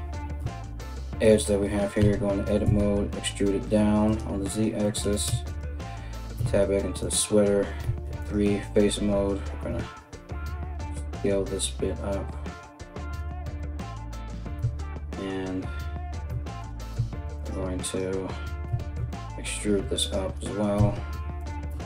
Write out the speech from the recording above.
edge that we have here. Go into edit mode, extrude it down on the Z-axis, tab back into the sweater, 3 face mode. We're gonna scale this bit up and we're going to extrude this up as well.